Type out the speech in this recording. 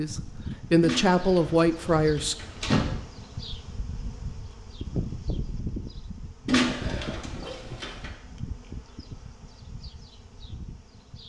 in the chapel of Whitefriars.